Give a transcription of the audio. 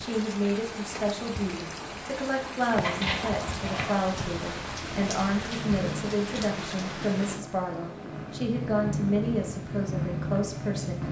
She had made it her special duty to collect flowers and plants for the flower table, and armed with notes of introduction from Mrs. Barlow, she had gone to many a supposedly close person